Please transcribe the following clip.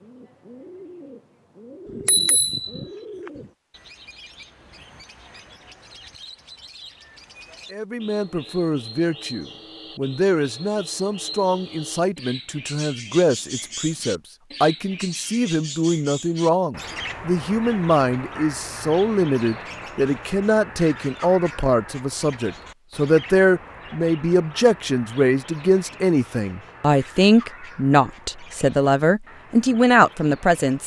Every man prefers virtue when there is not some strong incitement to transgress its precepts. I can conceive him doing nothing wrong. The human mind is so limited that it cannot take in all the parts of a subject, so that there may be objections raised against anything. I think not, said the lover, and he went out from the presence.